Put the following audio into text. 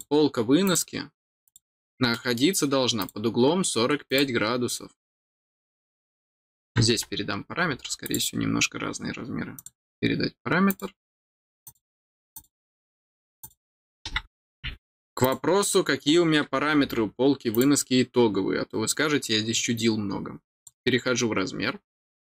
полка выноски находиться должна под углом 45 градусов. Здесь передам параметр, скорее всего, немножко разные размеры. Передать параметр. К вопросу, какие у меня параметры у полки выноски итоговые, а то вы скажете, я здесь чудил много. Перехожу в размер.